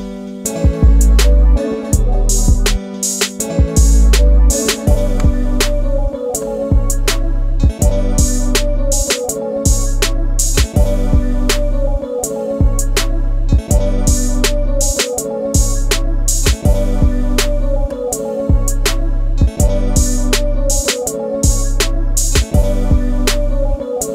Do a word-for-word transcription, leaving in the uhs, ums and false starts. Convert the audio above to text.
(no speech)